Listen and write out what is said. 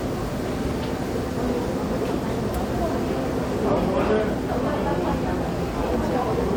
(no speech)